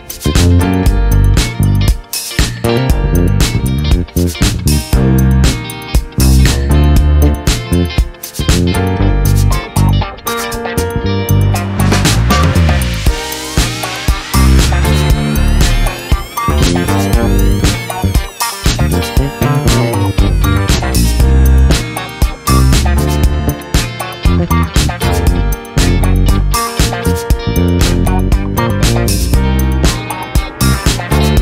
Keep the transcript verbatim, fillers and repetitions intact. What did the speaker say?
(no speech)